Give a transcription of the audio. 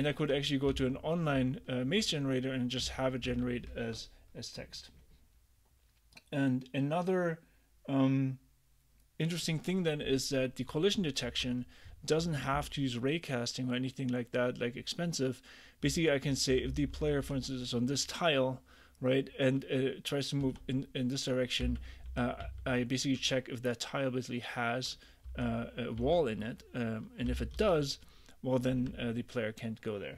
And I could actually go to an online maze generator and just have it generate as text. And another interesting thing then is that the collision detection doesn't have to use raycasting or anything like that, like expensive. Basically, I can say if the player, for instance, is on this tile, right, and tries to move in this direction, I basically check if that tile basically has a wall in it, and if it does, well, then the player can't go there.